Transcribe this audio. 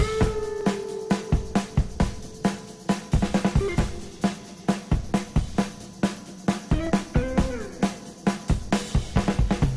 (no speech)